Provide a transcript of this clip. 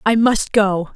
I must go.